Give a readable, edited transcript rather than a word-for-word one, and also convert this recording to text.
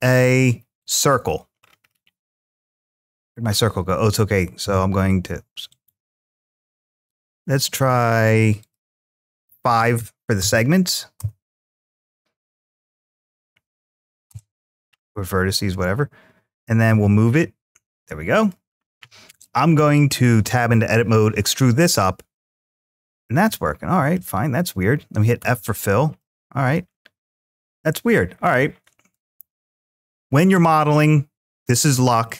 a circle. Where'd my circle go? Oh, it's okay. So I'm going to... Let's try 5 for the segments. Or vertices, whatever. And then we'll move it. There we go. I'm going to tab into edit mode, extrude this up. And that's working. All right, fine. That's weird. Let me hit F for fill. All right. That's weird. All right. When you're modeling, this is luck.